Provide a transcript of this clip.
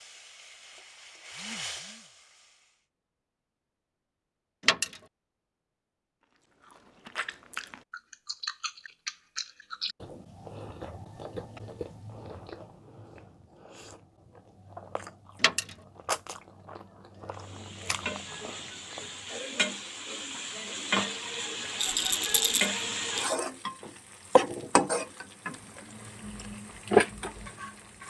(no speech)